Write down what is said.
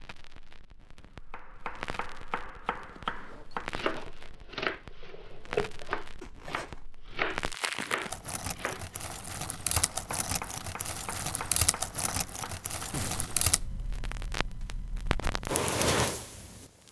(no speech)